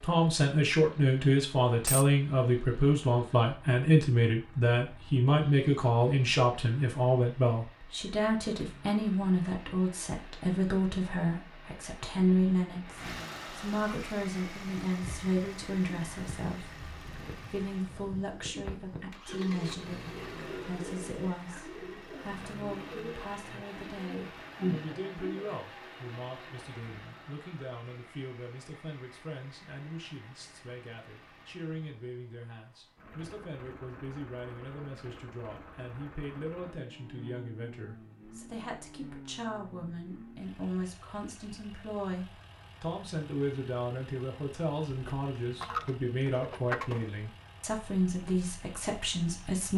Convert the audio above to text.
Tom sent a short note to his father telling of the proposed long flight and intimated that he might make a call in Shopton if all went well. She doubted if anyone of that old set ever thought of her except Henry Lennox. So Margaret Rosen began slowly to undress herself, feeling the full luxury of acting leisurely, as it was. After all, it passed away the day. You're doing pretty well, remarked Mr. Damon, looking down on the field where Mr. Fenwick's friends and machinists were gathered, cheering and waving their hands. Mr. Fenwick was busy writing another message to draw, and he paid little attention to the young inventor. So they had to keep a charwoman in almost constant employ. Tom sent the weather down until the hotels and cottages could be made out quite plainly. Sufferings of these exceptions are small.